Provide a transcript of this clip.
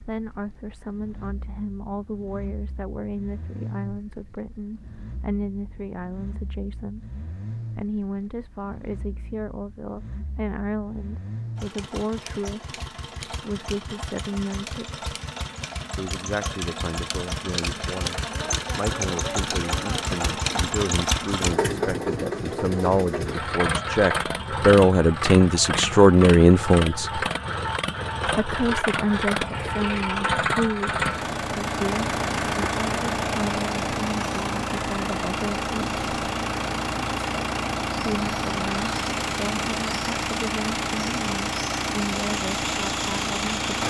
Then Arthur summoned unto him all the warriors that were in the 3 islands of Britain, and in the 3 islands adjacent. And he went as far as Exeter Orville, and Ireland, with a boar truith, was with his 7 young kids. It was exactly the kind of boar there before. Michael was simply an until he shrewdly suspected that from some knowledge of the forged check, Beryl had obtained this extraordinary influence. Accursed unjust family, who,